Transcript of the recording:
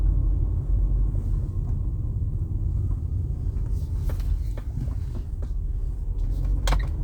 (no speech)